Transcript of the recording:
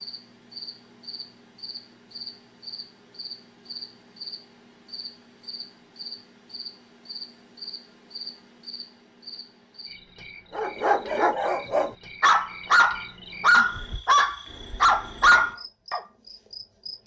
(no speech)